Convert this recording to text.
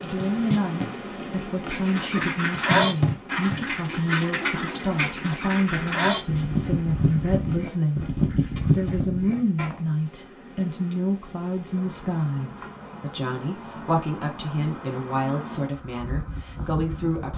During the night, at what time she did not know, Mrs. Hockin awoke with a start and found that her husband was sitting up in bed listening. There was a moon that night, and no clouds in the sky. But Johnny, walking up to him in a wild sort of manner, going through a